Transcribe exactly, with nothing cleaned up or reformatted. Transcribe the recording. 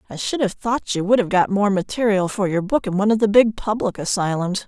I should have thought you would have got more material for your book in one of the big public asylums.